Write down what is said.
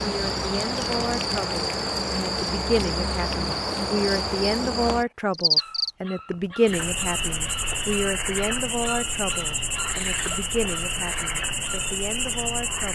We are at the end of all our troubles, and at the beginning of happiness. We are at the end of all our troubles, and at the beginning of happiness. We are at the end of all our troubles, and at the beginning of happiness. At the end of all our troubles.